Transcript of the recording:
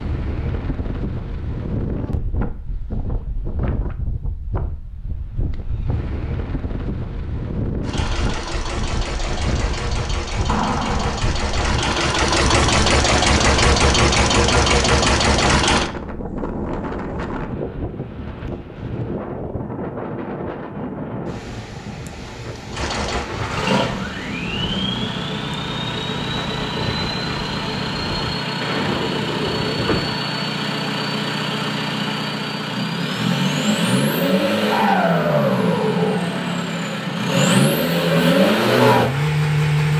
(no speech)